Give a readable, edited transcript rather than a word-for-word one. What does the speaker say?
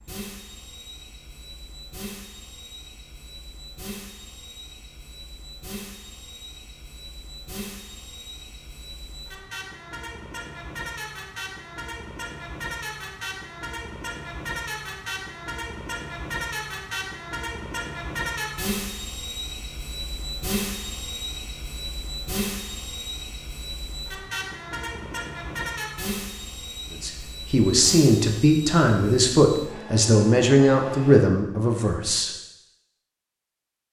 He was seen to beat time with his foot as though measuring out the rhythm of a verse.